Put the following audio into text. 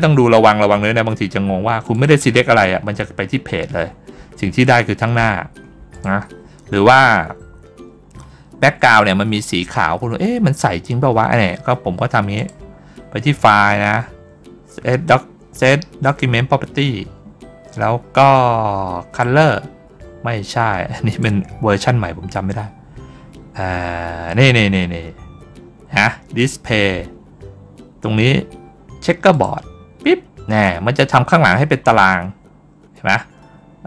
ต้องดูระวังเลยนะบางทีจะงงว่าคุณไม่ได้ select อะไรอ่ะมันจะไปที่เพจเลยสิ่งที่ได้คือทั้งหน้านะหรือว่าแบ็กกราวด์เนี่ยมันมีสีขาวคุณมันใส่จริงเปล่าวะเนี่ยก็ผมก็ทำนี้ไปที่ไฟล์นะ set document property แล้วก็ color ไม่ใช่อันนี้เป็นเวอร์ชันใหม่ผมจำไม่ได้นี่ฮะ display ตรงนี้ checkerboard ปิ๊บมันจะทำข้างหลังให้เป็นตารางเห็นไหม